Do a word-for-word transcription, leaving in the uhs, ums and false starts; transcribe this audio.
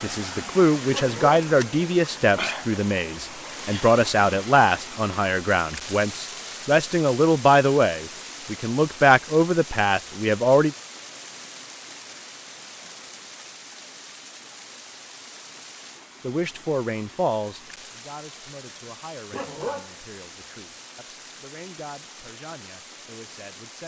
This is the clue which has guided our devious steps through the maze, and brought us out at last on higher ground, whence, resting a little by the way, we can look back over the path we have already The wished-for rain falls, the god is promoted to a higher rank on the imperial decree. The rain god, Perjanya, it was said, would send